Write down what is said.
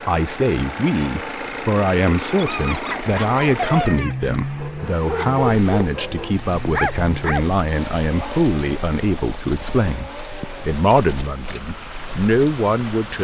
I say we, for I am certain that I accompanied them, though how I managed to keep up with a cantering lion I am wholly unable to explain. In modern London, no one would